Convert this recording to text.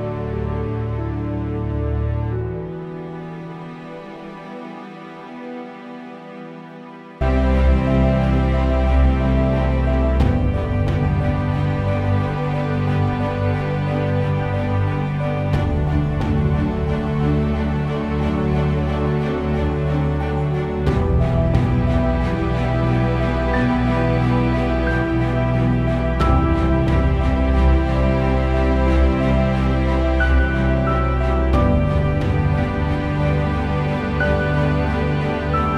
(no speech)